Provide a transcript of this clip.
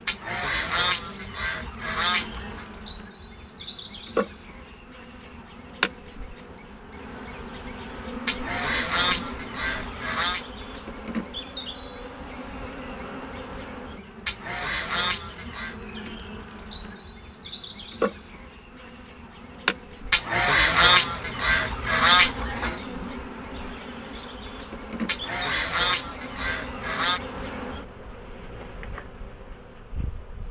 (no speech)